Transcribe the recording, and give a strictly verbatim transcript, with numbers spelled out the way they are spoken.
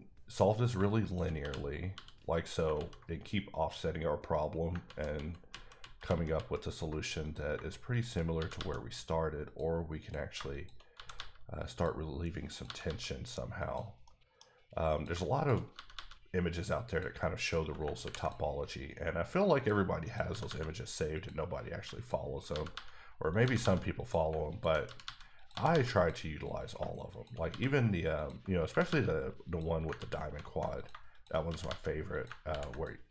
solve this really linearly, like so, and keep offsetting our problem and coming up with a solution that is pretty similar to where we started, or we can actually uh, start relieving some tension somehow. Um, there's a lot of images out there that kind of show the rules of topology, and I feel like everybody has those images saved and nobody actually follows them, or maybe some people follow them, but I try to utilize all of them. Like even the um, you know, especially the the one with the diamond quad, that one's my favorite, uh, where